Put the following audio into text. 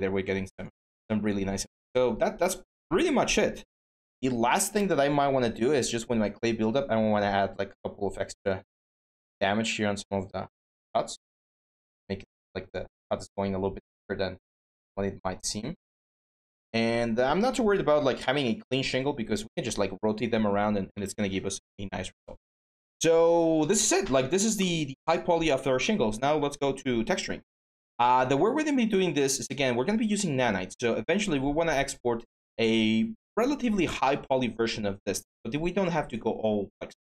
there we're getting some really nice. So that's pretty much it. The last thing that I might want to do is just when my clay build up, I want to add like a couple of extra damage here on some of the cuts. Make it like the cut is going a little bit deeper than what it might seem. And I'm not too worried about like having a clean shingle because we can just like rotate them around and it's going to give us a nice result. So this is it. Like this is the high poly of our shingles. Now let's go to texturing. The way we're going to be doing this is, again, we're going to be using nanites. So eventually we want to export a relatively high poly version of this, but we don't have to go all like